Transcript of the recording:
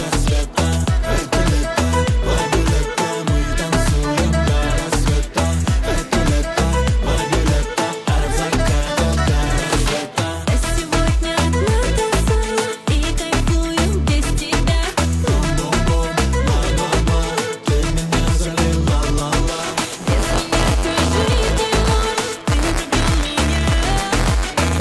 (no speech)